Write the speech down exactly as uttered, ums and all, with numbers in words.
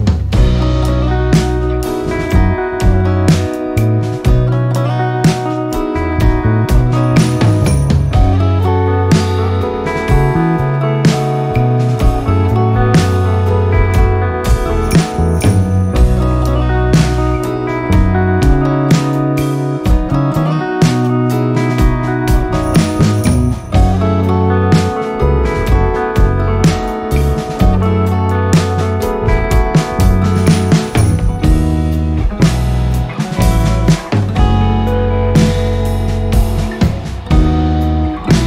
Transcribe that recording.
(no speech)